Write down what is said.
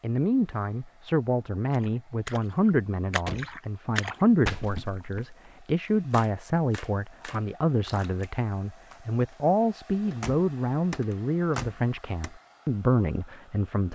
In the meantime, Sir Walter Manny, with 100 men-at-arms and 500 horse archers, issued by a sally-port on the other side of the town, and with all speed rode round to the rear of the French camp, burning, and from